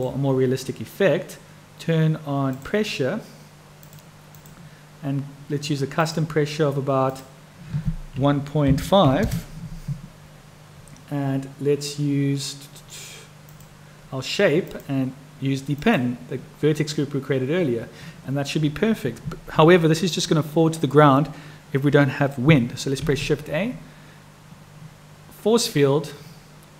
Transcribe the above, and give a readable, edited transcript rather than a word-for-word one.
a more realistic effect, turn on pressure, and let's use a custom pressure of about 1.5, and let's use our shape and use the pin, the vertex group we created earlier, and that should be perfect. However, this is just going to fall to the ground if we don't have wind. So let's press Shift A. Force field